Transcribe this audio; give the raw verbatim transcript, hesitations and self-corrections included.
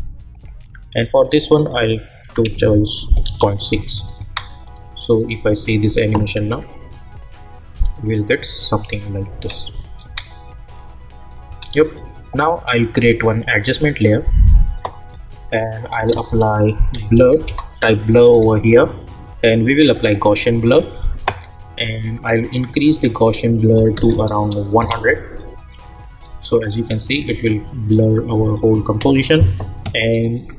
and for this one I'll to choose zero point six. So if I see this animation now, we'll get something like this. Yep. Now I'll create one adjustment layer and I'll apply blur, type blur over here, and we will apply Gaussian blur, and I'll increase the Gaussian blur to around one hundred. So as you can see, it will blur our whole composition, and